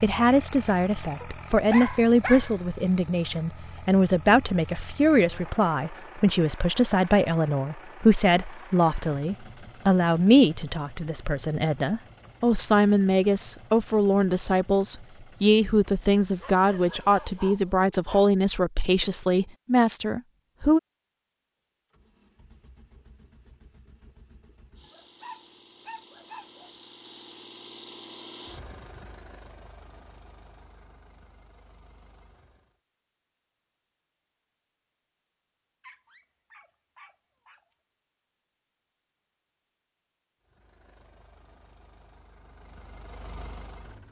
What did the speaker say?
It had its desired effect, for Edna fairly bristled with indignation and was about to make a furious reply when she was pushed aside by Eleanor, who said loftily, "Allow me to talk to this person, Edna." "O Simon Magus, O forlorn disciples, ye who the things of God which ought to be the brides of holiness rapaciously—" "Master, who—"